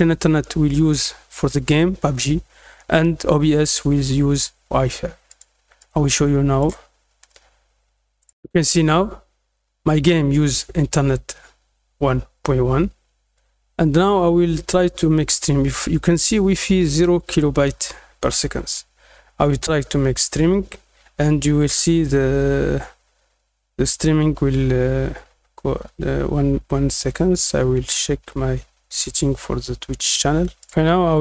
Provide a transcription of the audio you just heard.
Internet will use for the game PUBG, and OBS will use Wi-Fi. I will show you now. You can see now my game use internet 1.1, and now I will try to make stream. If you can see Wi-Fi 0 kilobyte per second, I will try to make streaming, and you will see the streaming will go 1 second. I will check my setting for the Twitch channel. For now,